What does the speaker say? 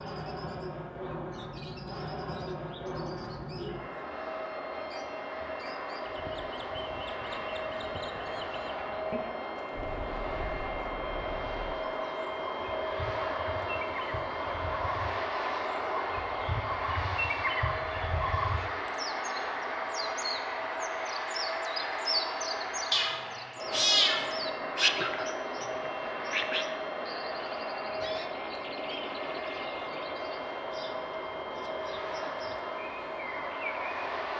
(no speech)